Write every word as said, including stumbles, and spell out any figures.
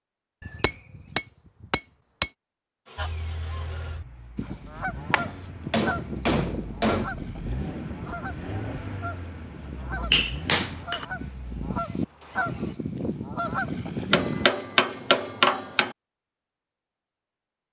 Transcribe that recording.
(no speech)